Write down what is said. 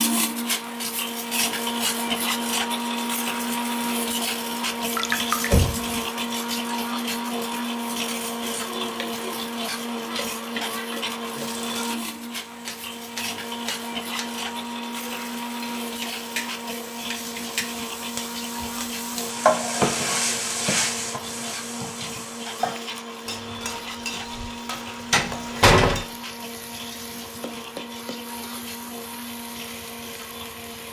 (no speech)